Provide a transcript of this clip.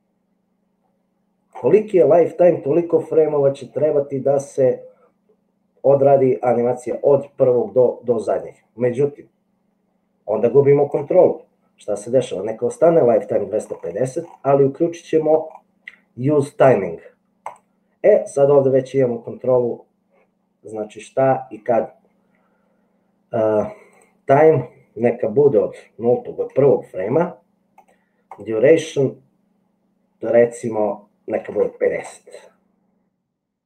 Koliki je lifetime, toliko frame-ova će trebati da se odradi animacija od prvog do zadnjeg. Međutim, onda gubimo kontrolu. Šta se dešava? Neka ostane lifetime 250, ali uključit ćemo use timing. Sad ovde već imamo kontrolu, znači šta i kad. Time neka bude od 0. od prvog frame-a, duration recimo neka bude 50.